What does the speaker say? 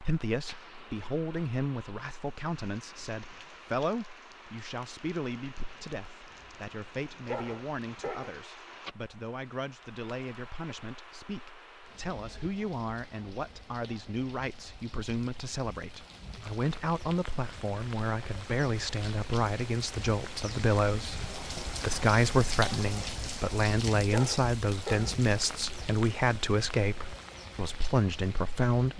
Pentheus, beholding him with wrathful countenance, said, Fellow, you shall speedily be put to death, that your fate may be a warning to others. But though I grudge the delay of your punishment, speak. Tell us who you are, and what are these new rites you presume to celebrate? I went out on the platform where I could barely stand upright against the jolts of the billows. The skies were threatening, but land lay inside those dense mists, and we had to escape. I was plunged in profound